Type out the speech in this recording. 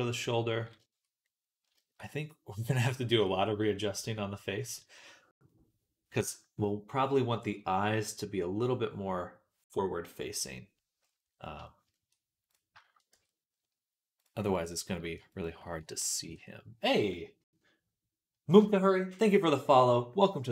the shoulder. I think we're going to have to do a lot of readjusting on the face because we'll probably want the eyes to be a little bit more forward facing. Otherwise, it's going to be really hard to see him. Hey, Moomkahuri, thank you for the follow. Welcome to